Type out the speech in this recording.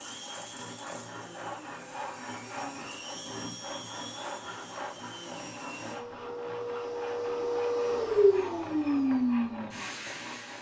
(no speech)